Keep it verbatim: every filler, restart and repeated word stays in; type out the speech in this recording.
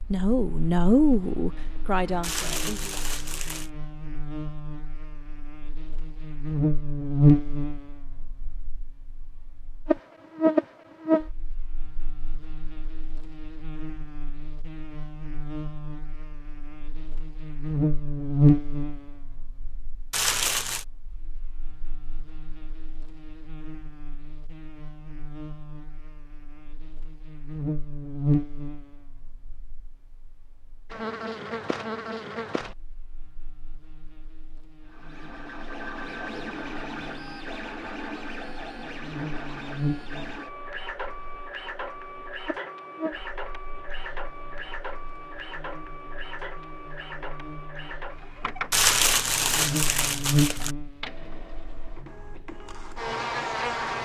No, no, cried Arthur.